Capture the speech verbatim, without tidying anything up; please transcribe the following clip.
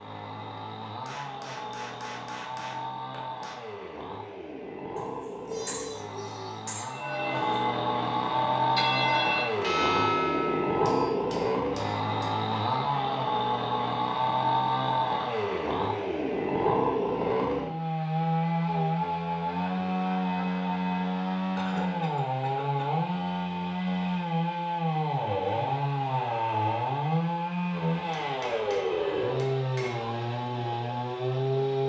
(no speech)